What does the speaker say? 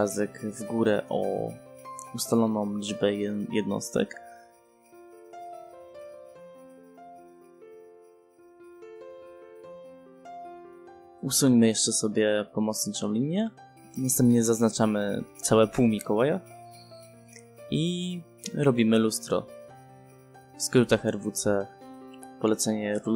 w górę o ustaloną liczbę jednostek. Usuńmy jeszcze sobie pomocniczą linię. Następnie zaznaczamy całe pół Mikołaja i robimy lustro. W skrótach RWC polecenie